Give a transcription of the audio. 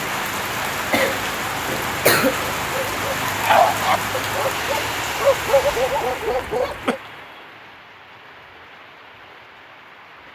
(no speech)